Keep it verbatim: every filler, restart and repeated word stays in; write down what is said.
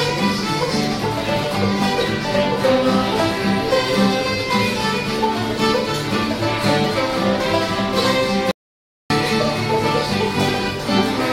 (no speech)